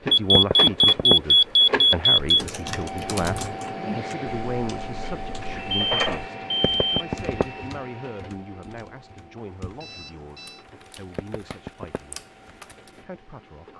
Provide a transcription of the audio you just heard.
51 Lafitte was ordered, and Harry, as he filled his glass, considered the way in which his subject should be introduced. Shall I say that if you marry her whom you have now asked to join her lot with yours, there will be no such fighting? Count Pateroff